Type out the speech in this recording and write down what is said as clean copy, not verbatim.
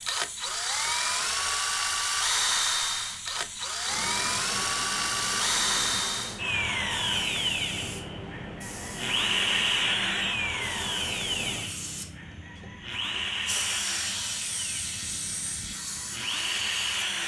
(no speech)